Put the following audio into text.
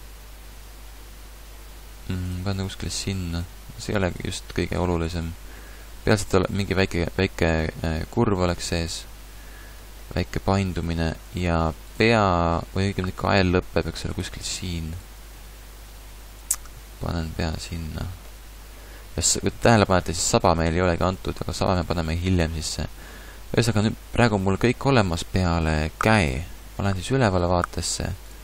Panna kuskile sinna. See ei ole just kõige olulisem. Pealselt mingi väike kurv oleks sees, väike paindumine ja pea või õigemini kael lõppe peaks olla kuskil siin. Panen pea sinna. Ja kui tähele panete, siis saba meil ei olegi antud, aga saba me paneme hiljem sisse. Ühesõnaga, nüüd praegu on mul kõik olemas peale käe. Ma lähen siis ülevale vaatesse.